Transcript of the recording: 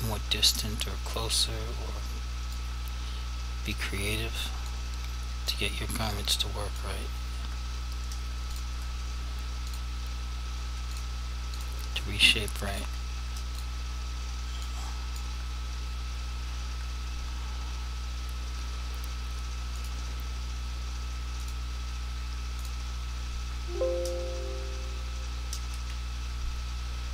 more distant or closer, or be creative to get your garments to work right, to reshape right.